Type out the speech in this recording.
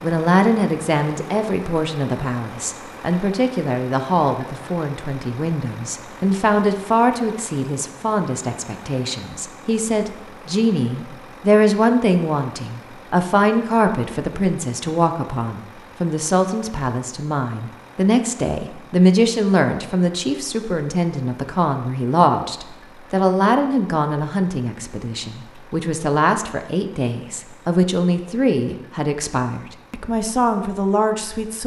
When Aladdin had examined every portion of the palace, and particularly the hall with the 24 windows, and found it far to exceed his fondest expectations, he said, "Genie, there is one thing wanting, a fine carpet for the princess to walk upon, from the Sultan's palace to mine." The next day, the magician learned from the chief superintendent of the Khan where he lodged that Aladdin had gone on a hunting expedition, which was to last for 8 days, of which only 3 had expired. "Pick my song for the large sweet